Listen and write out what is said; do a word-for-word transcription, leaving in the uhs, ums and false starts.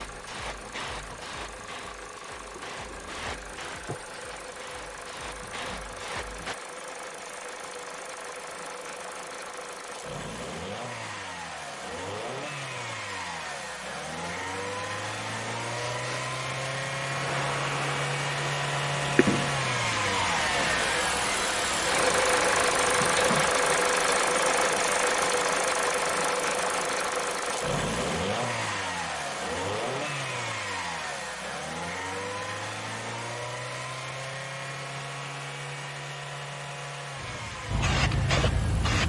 (no speech)